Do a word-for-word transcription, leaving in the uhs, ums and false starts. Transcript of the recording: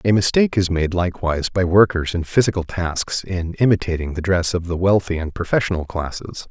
A mistake is made likewise by workers in physical tasks in imitating the dress of the wealthy and professional classes.